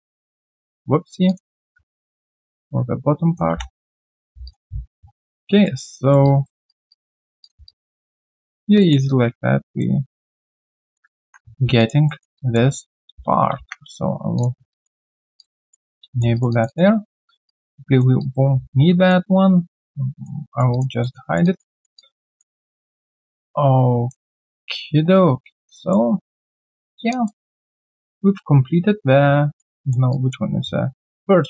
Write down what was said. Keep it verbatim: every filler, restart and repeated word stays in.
whoopsie, or the bottom part. Okay, so yeah, easy like that we getting this part. So I will enable that there. We won't need that one. I will just hide it. Okie doke. So yeah, we've completed the no, which one is the first